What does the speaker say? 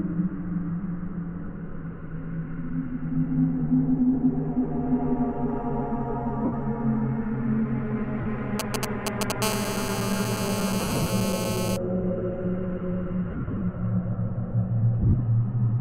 (no speech)